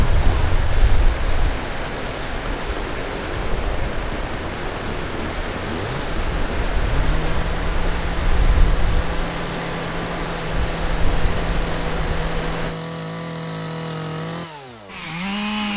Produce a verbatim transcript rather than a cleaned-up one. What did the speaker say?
(no speech)